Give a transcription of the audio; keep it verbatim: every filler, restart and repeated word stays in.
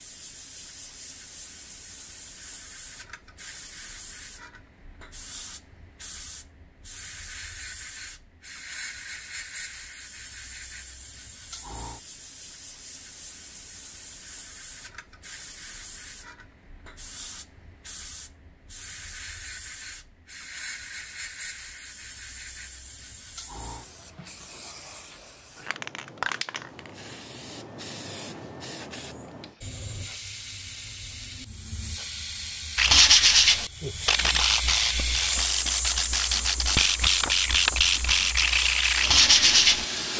(no speech)